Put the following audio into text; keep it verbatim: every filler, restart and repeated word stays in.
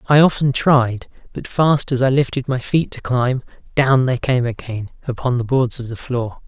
I often tried, but fast as I lifted my feet to climb, down they came again, upon the boards of the floor.